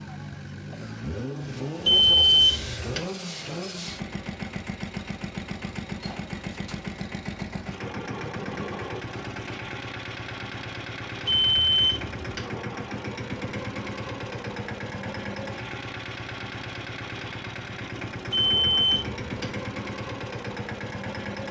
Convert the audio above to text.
(no speech)